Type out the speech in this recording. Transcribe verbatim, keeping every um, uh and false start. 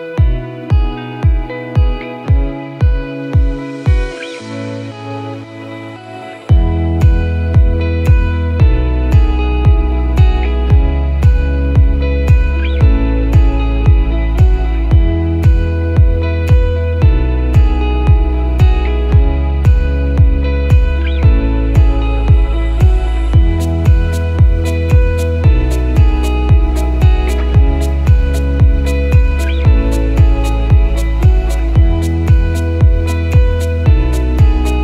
(no speech)